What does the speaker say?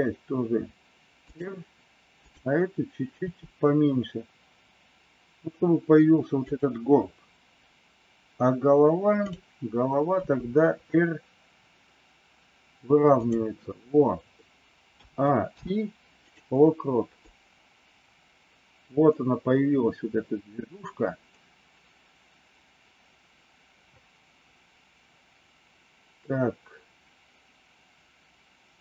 тоже. А это чуть-чуть поменьше. Ну, чтобы появился вот этот горб. А голова тогда R выравнивается. Вот. И полукрот. Вот она появилась, вот эта движушка. Так.